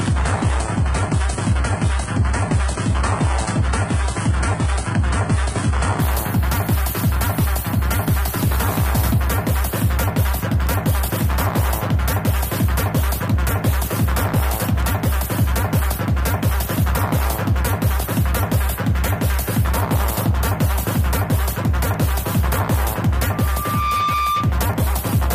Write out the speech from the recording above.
(no speech)